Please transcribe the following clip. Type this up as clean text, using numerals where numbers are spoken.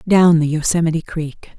Down the Yosemite Creek.